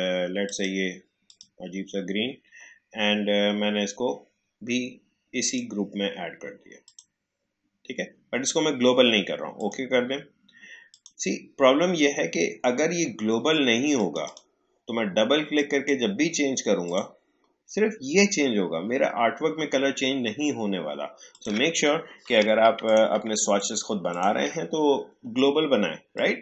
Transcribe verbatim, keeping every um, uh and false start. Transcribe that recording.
Let's say ये अजीब सा ग्रीन, एंड uh, मैंने इसको भी इसी ग्रुप में ऐड कर दिया, ठीक है, बट इसको मैं ग्लोबल नहीं कर रहा हूँ। ओके कर दें। सी प्रॉब्लम ये है कि अगर ये ग्लोबल नहीं होगा तो मैं डबल क्लिक करके जब भी चेंज करूँगा सिर्फ ये चेंज होगा, मेरा आर्टवर्क में कलर चेंज नहीं होने वाला। सो मेक श्योर कि अगर आप अपने स्वॉचेस खुद बना रहे हैं तो ग्लोबल बनाएं, राइट।